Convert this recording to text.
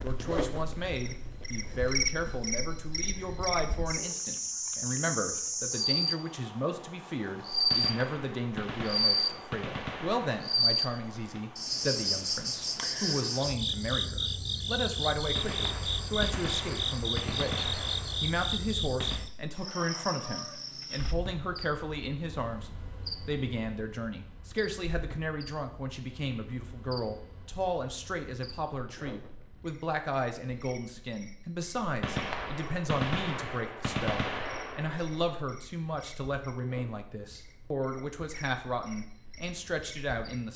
Your choice once made, be very careful never to leave your bride for an instant, and remember that the danger which is most to be feared is never the danger we are most afraid of. Well then, my charming Zizi, said the young prince, who was longing to marry her, let us ride away quickly, so as to escape from the wicked witch. He mounted his horse and took her in front of him, and holding her carefully in his arms, they began their journey. Scarcely had the canary drunk when she became a beautiful girl, tall and straight as a poplar tree, with black eyes and a golden skin. And besides, it depends on me to break the spell, and I love her too much to let her remain like this. Cord, which was half rotten, and stretched it out in the